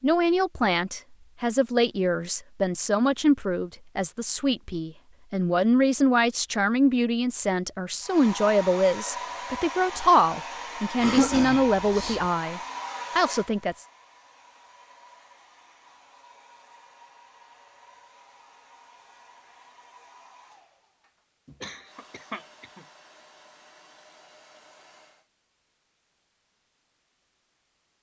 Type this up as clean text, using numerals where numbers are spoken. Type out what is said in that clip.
No annual plant has of late years been so much improved as the sweet pea, and one reason why its charming beauty and scent are so enjoyable is that they grow tall and can be seen on a level with the eye. I also think that's